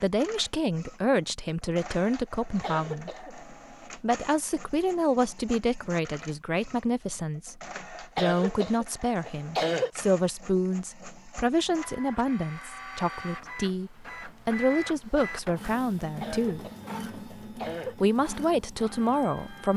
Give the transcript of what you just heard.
the Danish king urged him to return to Copenhagen. But as the Quirinal was to be decorated with great magnificence, Rome could not spare him. Silver spoons, provisions in abundance, chocolate, tea, and religious books were found there too. "We must wait till tomorrow for